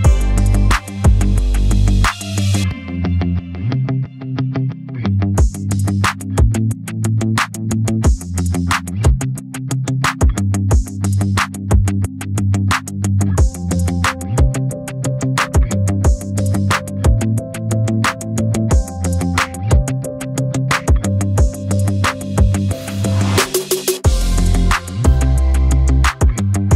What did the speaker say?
(no speech)